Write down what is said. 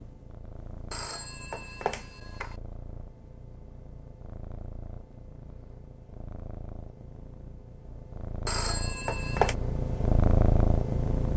(no speech)